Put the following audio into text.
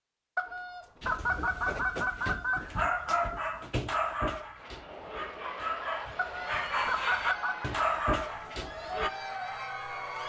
(no speech)